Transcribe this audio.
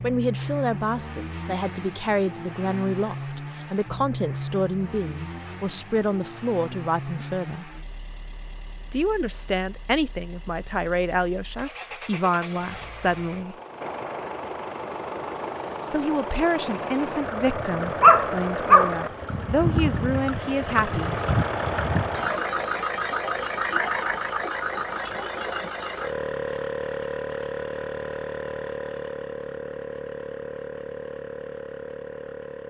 When we had filled our baskets, they had to be carried to the granary loft, and the contents stored in bins or spread on the floor to ripen further. Do you understand anything of my tirade, Alyosha? Ivan laughed suddenly. So he will perish an innocent victim, exclaimed Polya. Though he is ruined, he is happy.